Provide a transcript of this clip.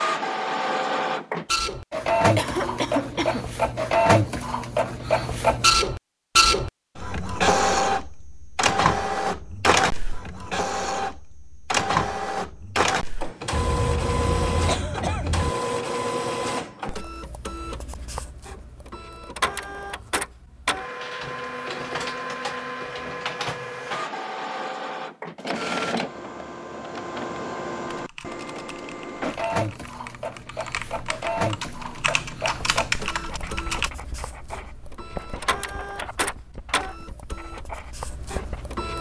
(no speech)